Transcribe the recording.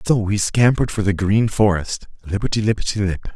So we scampered for the green forest. Lippity-lippity-lip.